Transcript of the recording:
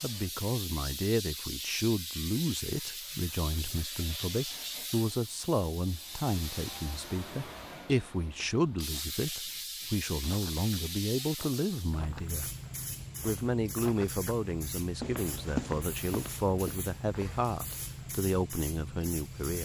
"Because, my dear, if we should lose it," rejoined Mr. Nickleby, who was a slow and time-taking speaker, "if we should lose it, we shall no longer be able to live, my dear." With many gloomy forebodings and misgivings, therefore, that she looked forward with a heavy heart to the opening of her new career.